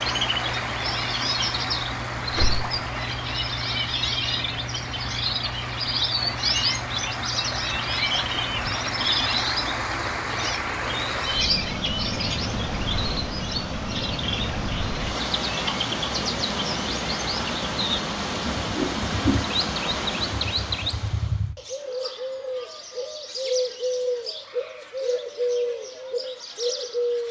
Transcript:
(no speech)